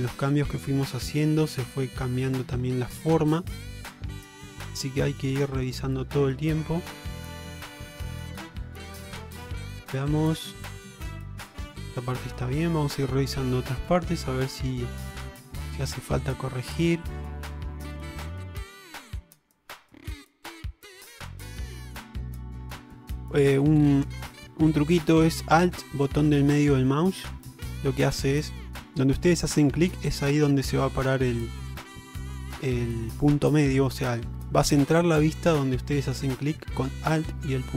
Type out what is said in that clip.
los cambios que fuimos haciendo se fue cambiando también la forma, así que hay que ir revisando todo el tiempo. Veamos, esta parte está bien, vamos a ir revisando otras partes a ver si hace falta corregir. Un truquito es Alt, botón del medio del mouse. Lo que hace es, donde ustedes hacen clic, es ahí donde se va a parar el punto medio, o sea, va a centrar la vista donde ustedes hacen clic con Alt y el punto.